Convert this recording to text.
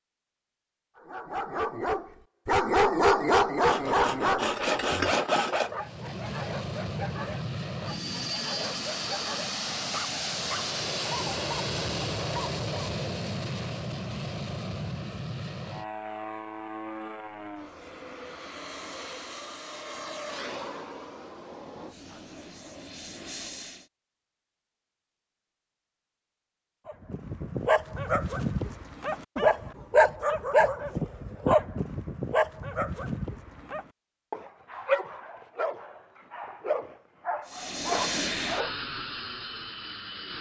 (no speech)